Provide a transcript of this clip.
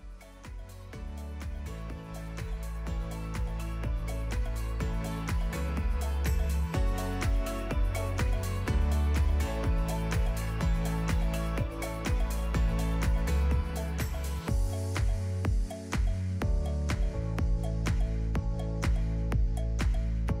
(no speech)